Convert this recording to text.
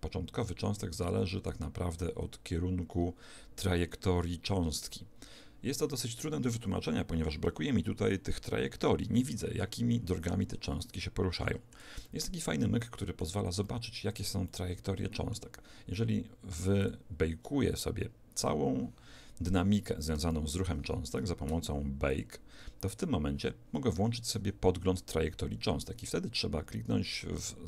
Początkowy cząstek zależy tak naprawdę od kierunku trajektorii cząstki. Jest to dosyć trudne do wytłumaczenia, ponieważ brakuje mi tutaj tych trajektorii. Nie widzę, jakimi drogami te cząstki się poruszają. Jest taki fajny myk, który pozwala zobaczyć, jakie są trajektorie cząstek. Jeżeli wybejkuję sobie całą dynamikę związaną z ruchem cząstek za pomocą bake, to w tym momencie mogę włączyć sobie podgląd trajektorii cząstek i wtedy trzeba kliknąć w